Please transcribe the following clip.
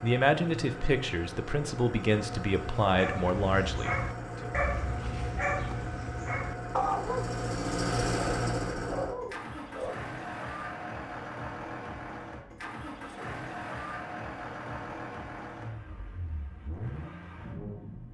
the imaginative pictures, the principle begins to be applied more largely.